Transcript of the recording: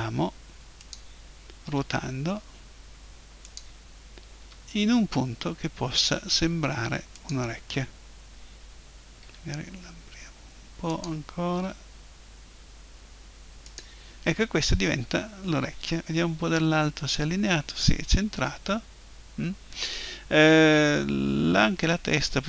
ruotando in un punto che possa sembrare un'orecchia. Magari l'ampliamo un po' ancora. Ecco, questo diventa l'orecchia. Vediamo un po' dall'alto se è allineato, sì, è centrato. Anche la testa